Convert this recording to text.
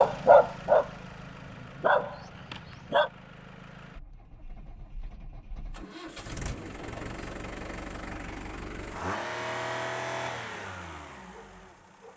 (no speech)